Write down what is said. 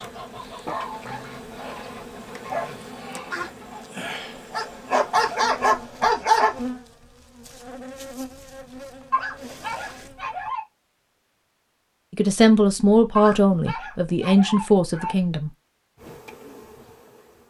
He could assemble a small part only of the ancient force of the kingdom.